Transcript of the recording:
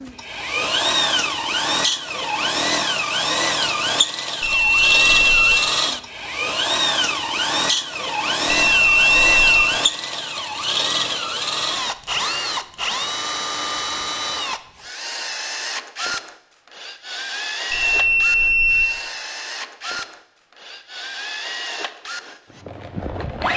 (no speech)